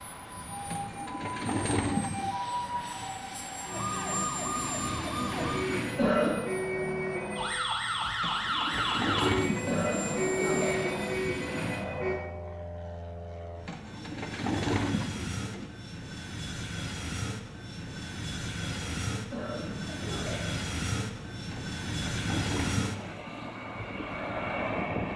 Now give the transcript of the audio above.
(no speech)